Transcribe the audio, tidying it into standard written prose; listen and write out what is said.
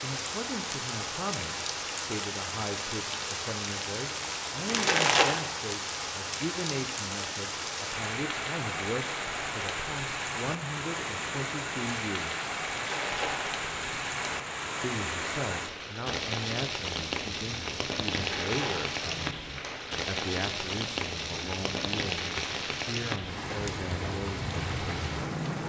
In accordance with my promise, stated a high-pitched, effeminate voice, I am going to demonstrate a divination method upon which I have worked for the past 123 years. It was a subtle, not unnatural achievement, even greater astonishment, at the apparition of a long earring here on the caravan doorstep.